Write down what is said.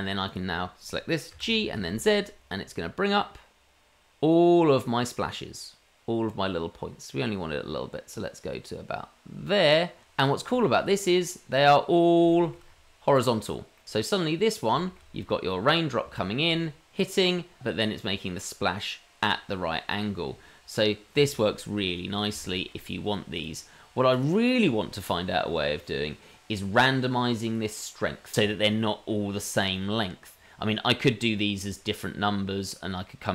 And then I can now select this, G and then Z, and it's going to bring up all of my splashes, all of my little points. We only want it a little bit, so let's go to about there. And what's cool about this is they are all horizontal. So suddenly this one, you've got your raindrop coming in, hitting, but then it's making the splash at the right angle. So this works really nicely if you want these. What I really want to find out a way of doing is randomizing this strength so that they're not all the same length. I mean, I could do these as different numbers and I could come